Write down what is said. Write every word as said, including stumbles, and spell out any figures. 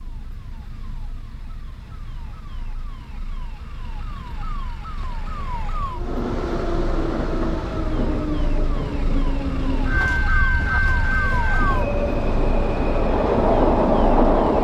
(no speech)